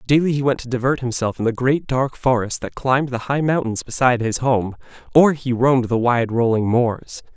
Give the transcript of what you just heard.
Daily he went to divert himself in the great dark forest that climbed the high mountains beside his home, or he roamed the wide rolling moors.